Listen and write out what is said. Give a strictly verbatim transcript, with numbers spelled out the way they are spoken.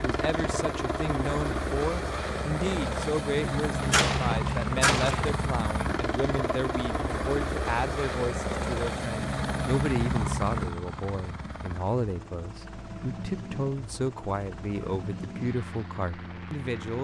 Was ever such a thing known before? Indeed, so great was the surprise that men left their plowing and women their weed in order to add their voices to their trend. Nobody even saw the little boy in holiday clothes, who tiptoed so quietly over the beautiful carpet. Individuals